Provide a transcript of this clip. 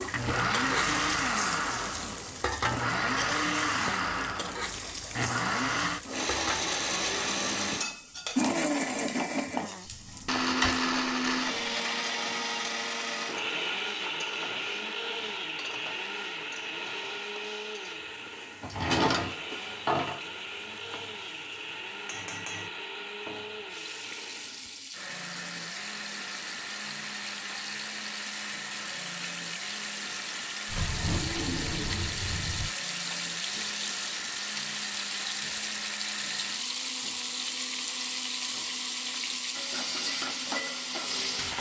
(no speech)